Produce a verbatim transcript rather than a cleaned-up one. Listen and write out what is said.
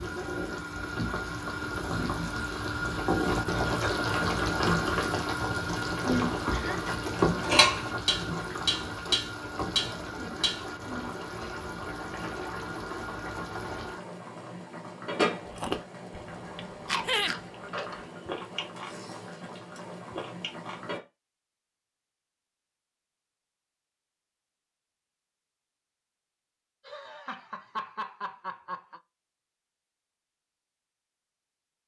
(no speech)